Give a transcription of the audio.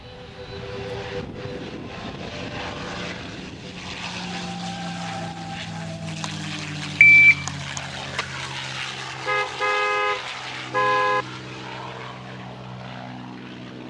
(no speech)